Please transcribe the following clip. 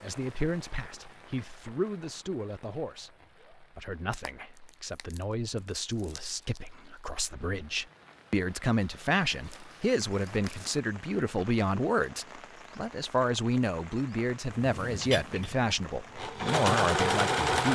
As the appearance passed, he threw the stool at the horse, but heard nothing except the noise of the stool skipping across the bridge. Beards come into fashion, his would have been considered beautiful beyond words. But as far as we know, blue beards have never as yet been fashionable, nor are they likely to be.